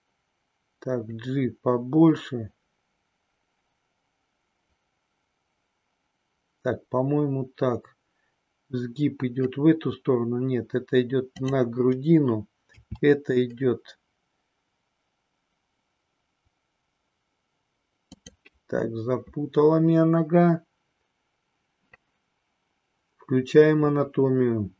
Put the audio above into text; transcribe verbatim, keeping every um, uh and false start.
Так, G побольше. Так, по-моему, так. Сгиб идет в эту сторону. Нет, это идет на грудину. Это идет. Так, запутала меня нога. Включаем анатомию.